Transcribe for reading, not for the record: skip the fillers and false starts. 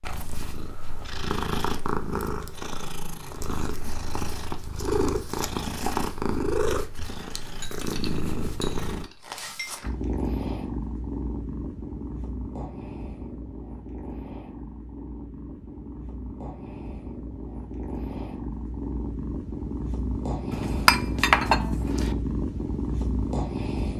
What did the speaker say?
(no speech)